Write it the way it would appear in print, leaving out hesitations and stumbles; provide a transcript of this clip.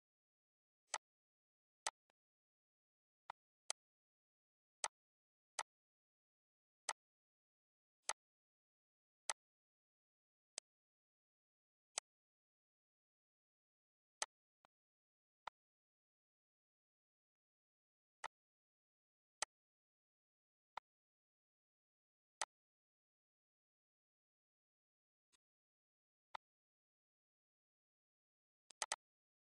(no speech)